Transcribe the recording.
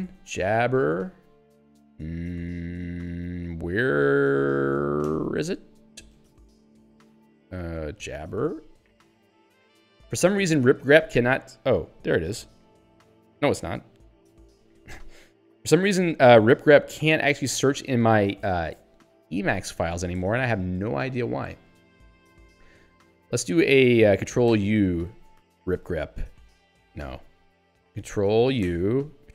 Jabber. Where is it? Jabber. For some reason, Rip Grap cannot... Oh, there it is. No, it's not. For some reason, Rip Grap can't actually search in my Emacs files anymore, and I have no idea why. Let's do a Control U Rip Grap. No. Control U.